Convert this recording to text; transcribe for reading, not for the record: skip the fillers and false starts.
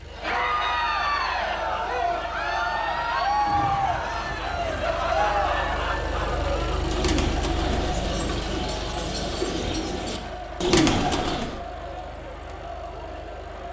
(no speech)